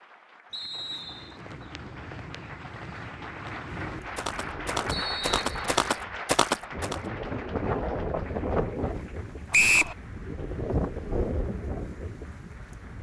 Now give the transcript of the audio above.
(no speech)